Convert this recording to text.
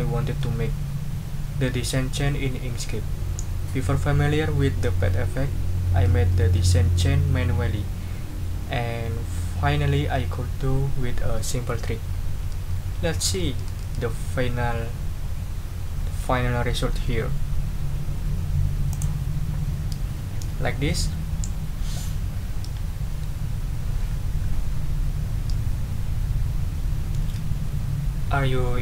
I wanted to make the design chain in Inkscape. Before familiar with the path effect, I made the design chain manually, and finally I could do with a simple trick. Let's see the final result here. Like this. Are you